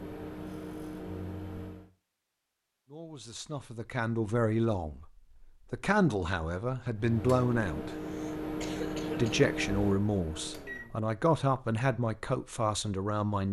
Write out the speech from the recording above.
Nor was the snuff of the candle very long. The candle, however, had been blown out. Dejection or remorse, and I got up and had my coat fastened around my neck.